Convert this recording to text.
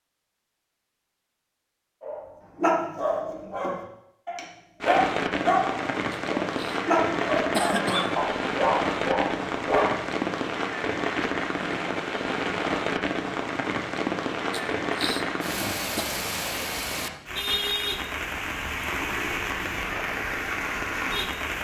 (no speech)